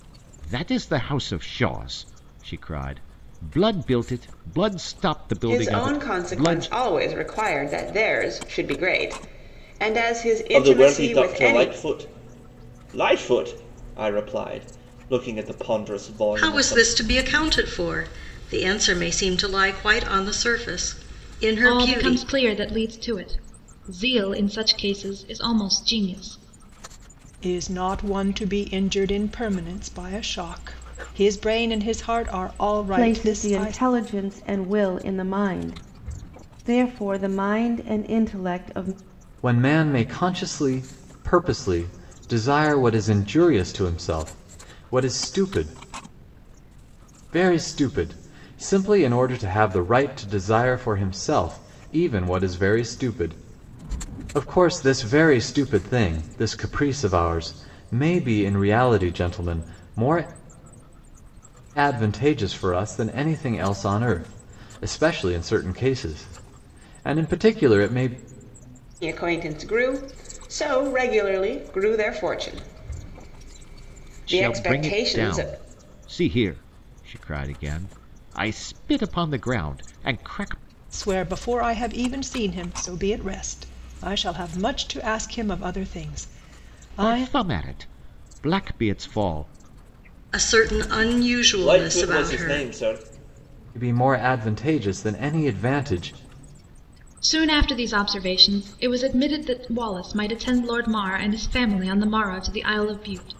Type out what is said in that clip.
"That is the House of Shaws," she cried. "Blood built it. Blood stopped the building of it. His own consequence always required that theirs should be great. And as his intimacy with Lightfoot. Lightfoot, I replied, looking at the ponderous volume. How is this to be accounted for? The answer may seem to lie quite on the surface. In her beauty... All becomes clear that leads to it. Zeal in such cases is almost genius. Is not one to be injured in permanence by a shock? His brain and his heart are all right. Places the intelligence and will in the mind. Therefore the mind and intellect of... When man may consciously, purposely, desire what is injurious to himself, what is stupid, very stupid, simply in order to have the right to desire for himself even what is very stupid. Of course, this very stupid thing, this caprice of ours, may be in reality, gentlemen, more advantageous for us than anything else on earth, especially in certain cases. And in particular it may be... The acquaintance grew, so regularly grew their fortune. The expectations of... See here, she cried again. I spit upon the ground and crack... Swear before I have even seen him, so be at rest. I shall have much to ask him of other things. I thumb at it. Blackbeard's fall. A certain unusualness about her. Name, sir? Be more advantageous than any advantage. Soon after these observations, it was admitted that Wallace might attend Lord Mar and his family on the morrow to the Isle of Bute.